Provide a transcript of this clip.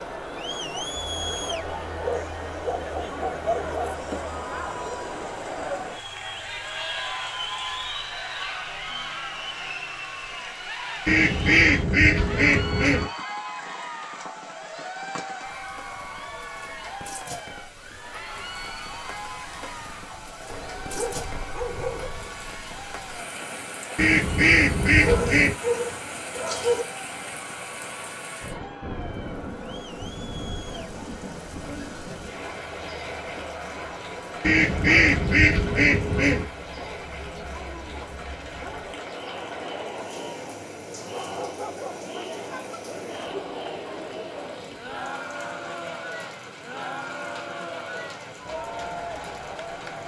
(no speech)